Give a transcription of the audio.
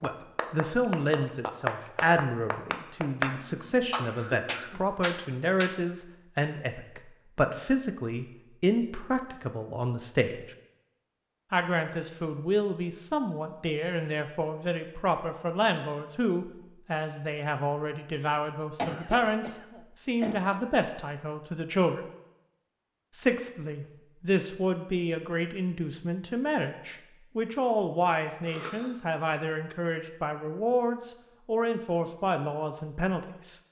Well, the film lends itself admirably to the succession of events proper to narrative and epic, but physically impracticable on the stage. I grant this food will be somewhat dear and therefore very proper for landlords who, as they have already devoured most of the parents, seem to have the best title to the children. Sixthly, this would be a great inducement to marriage, which all wise nations have either encouraged by rewards or enforced by laws and penalties.